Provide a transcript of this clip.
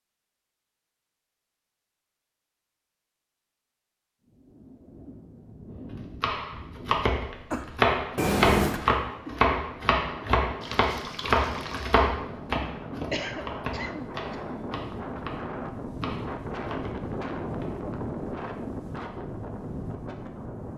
(no speech)